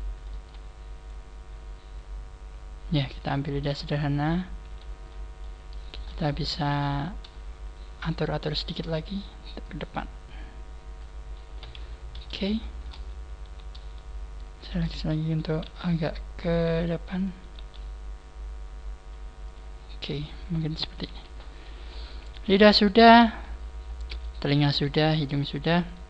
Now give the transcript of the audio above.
Ya, kita ambil lidah sederhana. Kita bisa atur-atur sedikit lagi ke depan. Oke. Seleksi lagi untuk agak ke depan. Oke, mungkin seperti ini. Lidah sudah, telinga sudah, hidung sudah.